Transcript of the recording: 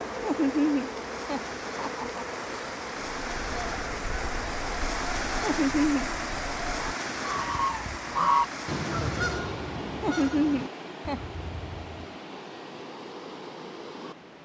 (no speech)